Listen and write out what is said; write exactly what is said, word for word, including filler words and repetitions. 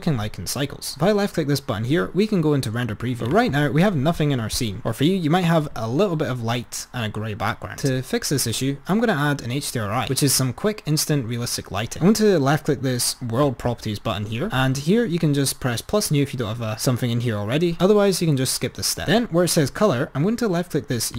like in cycles. If I left click this button here, we can go into render preview. But right now we have nothing in our scene, or for you, you might have a little bit of light and a grey background. To fix this issue, I'm going to add an H D R I, which is some quick instant realistic lighting. I'm going to left click this world properties button here, and here you can just press plus new if you don't have uh, something in here already. Otherwise you can just skip this step. Then where it says color, I'm going to left click this